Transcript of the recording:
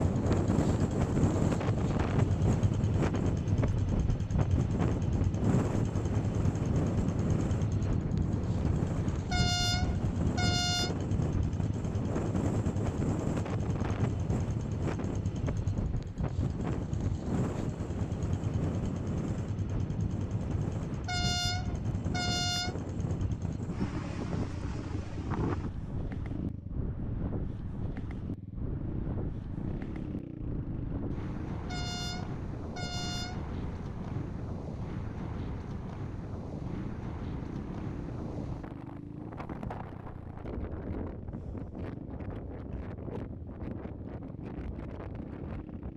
(no speech)